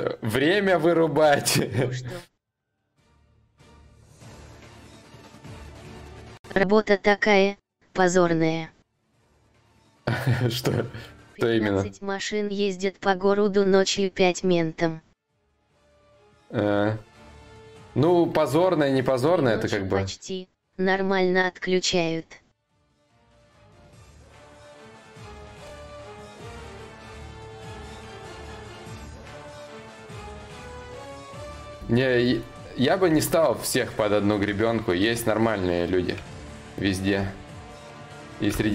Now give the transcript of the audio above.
Время вырубать. Работа такая, позорная. Что? Что именно? 15 машин ездят по городу ночью 5 ментам. Ну, позорная, не позорная, это как бы... Почти нормально отключают. Не, я бы не стал всех под одну гребенку, есть нормальные люди везде. И среди